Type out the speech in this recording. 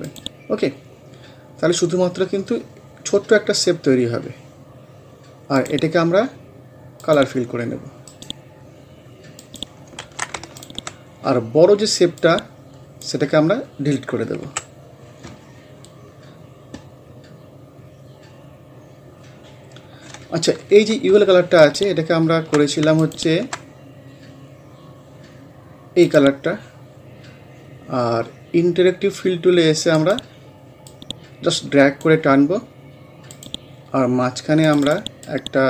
ওকে, তাহলে শুধুমাত্র কিন্তু ছোট্ট একটা শেপ তৈরি হবে, আর এটাকে আমরা কালার ফিল করে নেব। আর বড় যে শেপটা সেটাকে আমরা ডিলিট করে দেব। আচ্ছা, এই যে ইয়েলো কালারটা আছে এটাকে আমরা করেছিলাম হচ্ছে এই কালারটা, আর ইন্টারেক্টিভ ফিল টুলে এসে আমরা জাস্ট ড্র্যাগ করে টানবো, আর মাঝখানে আমরা একটা